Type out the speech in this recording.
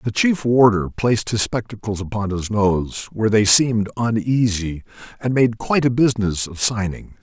The chief warder placed his spectacles upon his nose, where they seemed uneasy, and made quite a business of signing.